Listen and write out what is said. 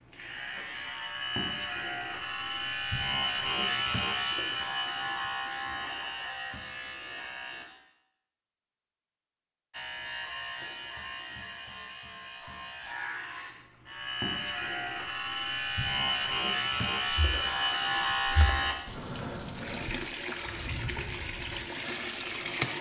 (no speech)